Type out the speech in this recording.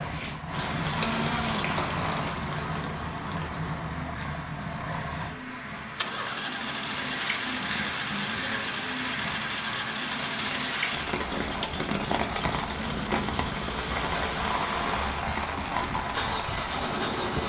(no speech)